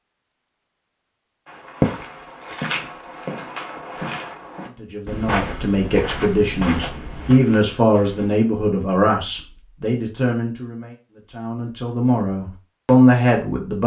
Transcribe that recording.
Of the night to make expeditions, even as far as the neighborhood of Arras. They determined to remain in the town until the morrow. On the head with the